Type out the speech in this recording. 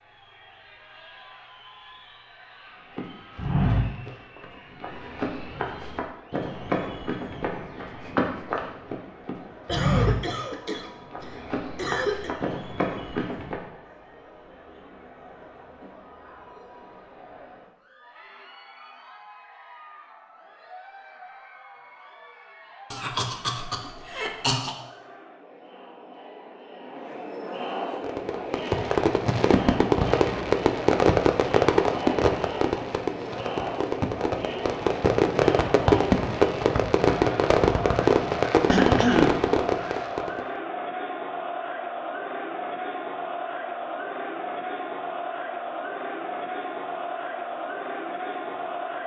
(no speech)